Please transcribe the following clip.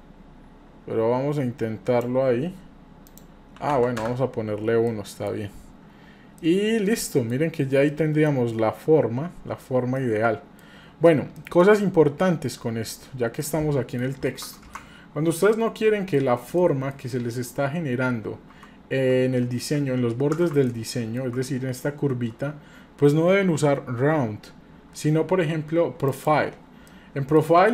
Pero vamos a intentarlo ahí. Ah, bueno, vamos a ponerle 1, está bien. Y listo, miren que ya ahí tendríamos la forma ideal. Bueno, cosas importantes con esto, ya que estamos aquí en el texto. Cuando ustedes no quieren que la forma que se les está generando en el diseño, en los bordes del diseño, es decir, en esta curvita, pues no deben usar round, sino por ejemplo profile. En profile